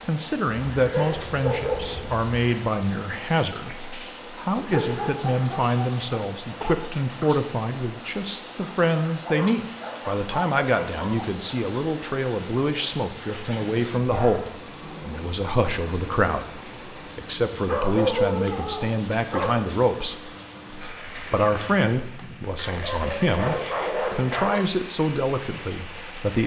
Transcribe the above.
Considering that most friendships are made by mere hazard, how is it that men find themselves equipped and fortified with just the friends they need? By the time I got down, you could see a little trail of bluish smoke drifting away from the hole, and there was a hush over the crowd, except for the police trying to make them stand back behind the ropes. But our friend, blessings on him, contrives it so delicately